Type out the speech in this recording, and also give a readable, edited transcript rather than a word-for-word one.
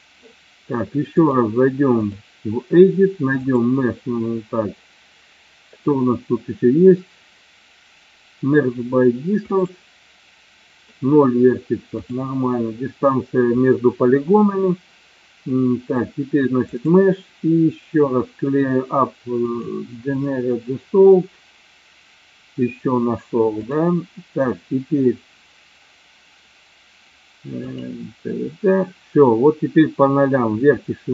Так, еще раз зайдем в Edit, найдем Mesh. Так, что у нас тут еще есть? Merge by Distance. 0 вертексов. Нормально. Дистанция между полигонами. Так, теперь, значит, Mesh. И еще раз Clear Up Generate Dissolve. Еще нашел, да? Так, теперь... Так, все, вот теперь по нолям вертексы